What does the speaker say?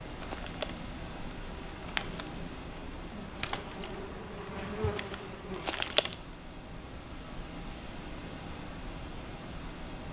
(no speech)